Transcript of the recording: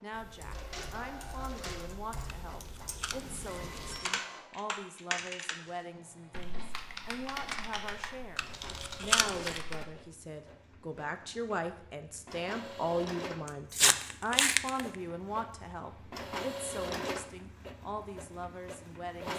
Now, Jack, I'm fond of you and want to help. It's so interesting, all these lovers and weddings and things, and we ought to have our share. Now, little brother, he said, go back to your wife and stamp all you can mind. I'm fond of you and want to help. It's so interesting, all these lovers and weddings